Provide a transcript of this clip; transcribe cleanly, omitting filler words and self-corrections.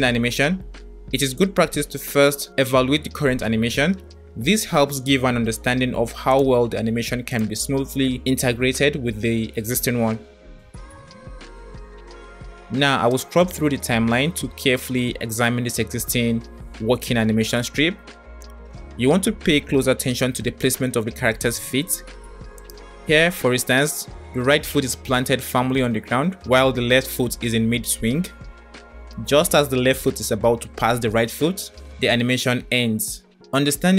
animation, it is good practice to first evaluate the current animation. This helps give an understanding of how well the animation can be smoothly integrated with the existing one. Now I will scrub through the timeline to carefully examine this existing working animation strip. You want to pay close attention to the placement of the character's feet. Here, for instance, the right foot is planted firmly on the ground while the left foot is in mid-swing. Just as the left foot is about to pass the right foot, the animation ends. Understanding